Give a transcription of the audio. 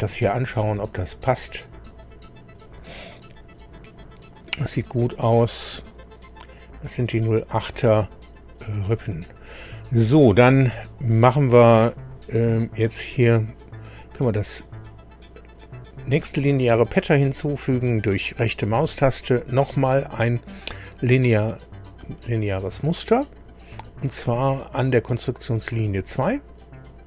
das hier anschauen, ob das passt. Das sieht gut aus. Das sind die 0,8er Rippen. So, dann machen wir jetzt hier, können wir das nächste lineare Pattern hinzufügen durch rechte Maustaste. Nochmal ein lineares Muster. Und zwar an der Konstruktionslinie 2.